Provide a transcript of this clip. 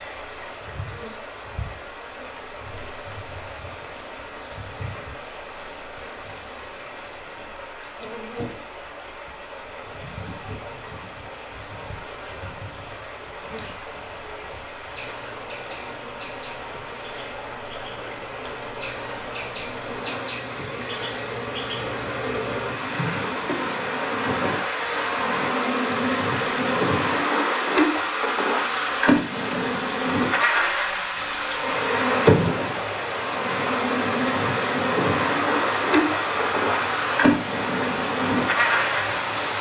(no speech)